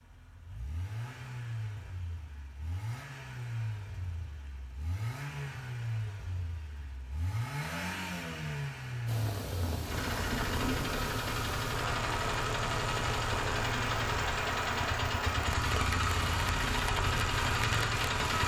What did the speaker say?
(no speech)